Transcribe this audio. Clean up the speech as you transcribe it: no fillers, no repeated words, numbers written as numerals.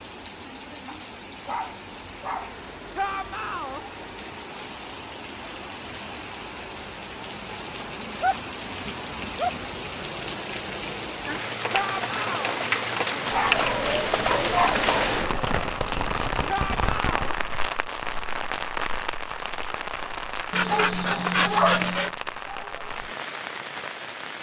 Come on! Come on! Come on!